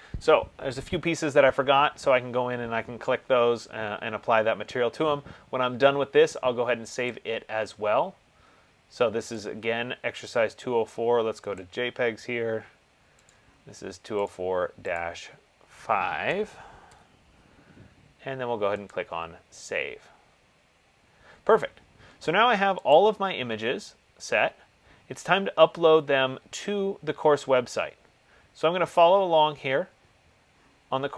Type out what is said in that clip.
So there's a few pieces that I forgot, so I can go in and I can click those and apply that material to them. When I'm done with this, I'll go ahead and save it as well. So this is, again, exercise 204. Let's go to JPEGs here. This is 204-5. And then we'll go ahead and click on Save. Perfect. So now I have all of my images set. It's time to upload them to the course website. So I'm going to follow along here on the